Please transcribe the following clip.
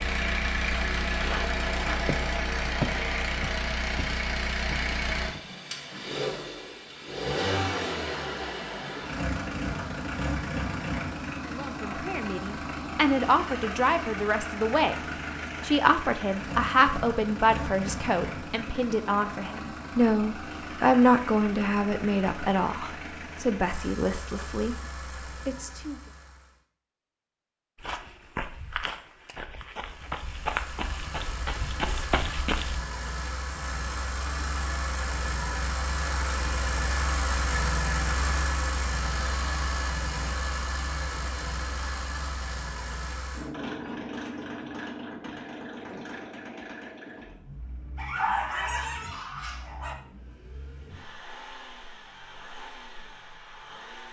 Alone from prayer meeting, and had offered to drive her the rest of the way. She offered him a half-opened bud for his coat and pinned it on for him. "No, I'm not going to have it made up at all," said Bessie listlessly. "It's too good."